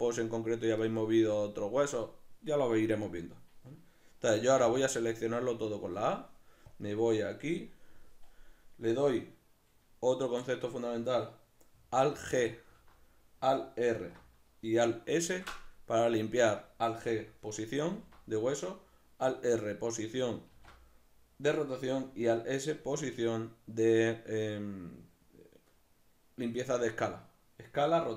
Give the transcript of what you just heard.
o si en concreto ya habéis movido otro hueso, ya lo iremos viendo. Entonces yo ahora voy a seleccionarlo todo con la A, me voy aquí, le doy otro concepto fundamental al G, al R y al S para limpiar al G posición de hueso, al R posición de rotación y al S posición de limpieza de escala, rotación.